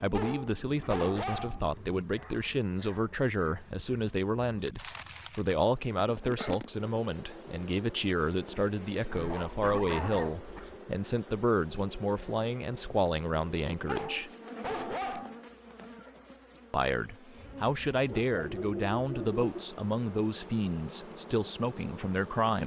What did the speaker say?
I believe the silly fellows must have thought they would break their shins over treasure as soon as they were landed, for they all came out of their sulks in a moment, and gave a cheer that started the echo in a faraway hill, and sent the birds once more flying and squalling round the anchorage. Fired. How should I dare to go down to the boats among those fiends, still smoking from their crime?